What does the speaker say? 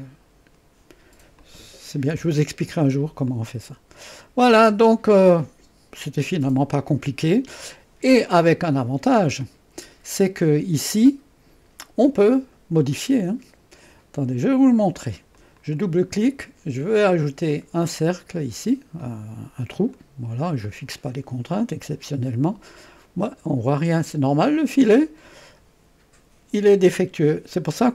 c'est bien, je vous expliquerai un jour comment on fait ça. Voilà, donc c'était finalement pas compliqué. Et avec un avantage, c'est que ici, on peut modifier. Hein. Attendez, je vais vous le montrer. Je double-clique, je vais ajouter un cercle ici, un trou. Voilà, je ne fixe pas les contraintes exceptionnellement. Moi, on ne voit rien, c'est normal, le filet, il est défectueux. C'est pour ça